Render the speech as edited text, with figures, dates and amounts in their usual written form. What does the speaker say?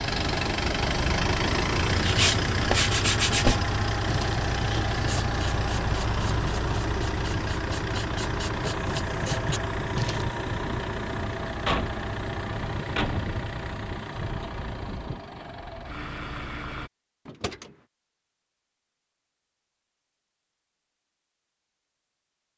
(no speech)